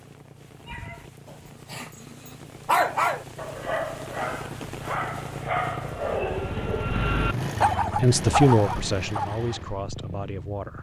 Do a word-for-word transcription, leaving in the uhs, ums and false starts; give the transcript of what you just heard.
Hence the funeral procession always crossed a body of water.